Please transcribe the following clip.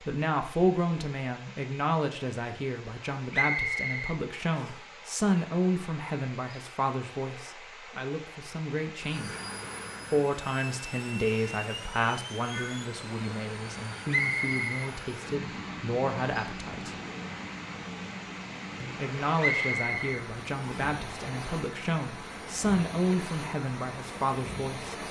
but now full grown to man, acknowledged as I hear by John the Baptist and in public shown, Son owned from heaven by his Father's voice, I look for some great change. 4 times 10 days I have passed wandering this woody maze, and human food nor tasted, nor had appetite. Acknowledged as I hear by John the Baptist and in public shown, Son owned from heaven by his Father's voice,